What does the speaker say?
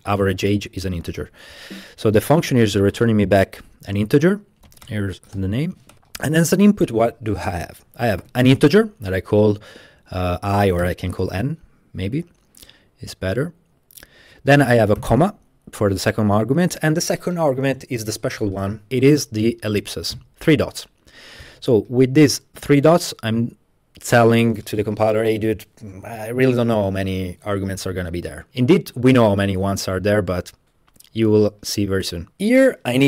average age is an integer. So the function is returning me back an integer. Here's the name. And as an input, what do I have? I have an integer that I call I, or I can call n, maybe is better. Then I have a comma for the second argument, and the second argument is the special one. It is the ellipses, 3 dots. So with these 3 dots, I'm telling to the compiler, hey dude, I really don't know how many arguments are going to be there. Indeed, we know how many ones are there, but you will see very soon. Here I need